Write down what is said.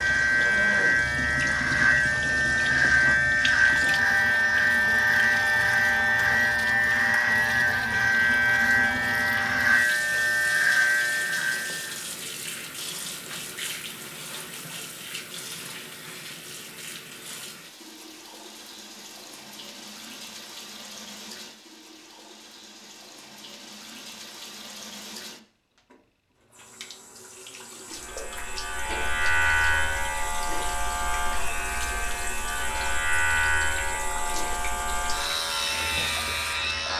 (no speech)